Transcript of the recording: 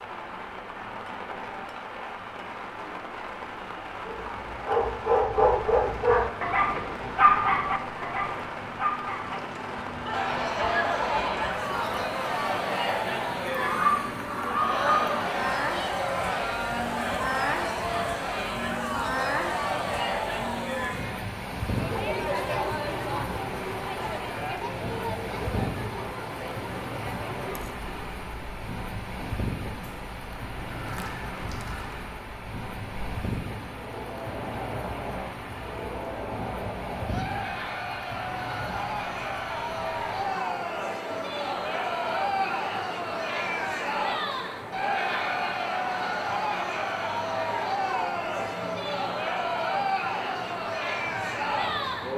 (no speech)